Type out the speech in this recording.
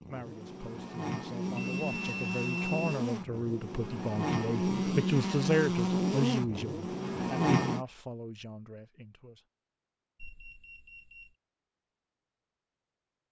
Marius posted himself on the watch at the very corner of the Rue de Petit Banquier, which was deserted, as usual, and did not follow Jondrette into it.